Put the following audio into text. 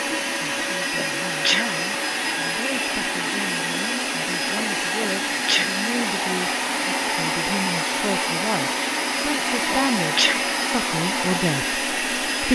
suffering or death. To